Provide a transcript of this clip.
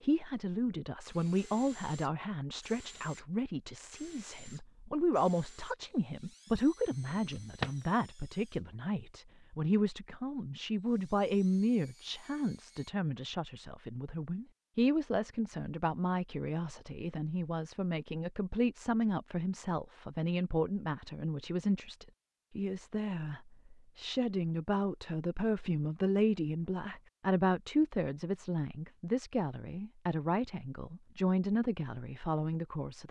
He had eluded us when we all had our hands stretched out ready to seize him, when we were almost touching him. But who could imagine that on that particular night, when he was to come, she would by a mere chance determine to shut herself in with her women? He was less concerned about my curiosity than he was for making a complete summing up for himself of any important matter in which he was interested. "He is there, shedding about her the perfume of the lady in black." At about 2/3 of its length, this gallery, at a right angle, joined another gallery following the course of the